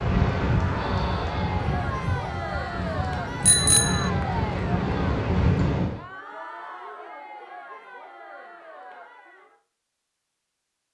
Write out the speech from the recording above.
(no speech)